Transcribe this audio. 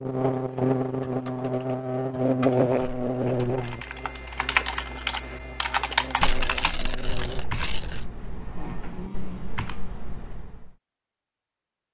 (no speech)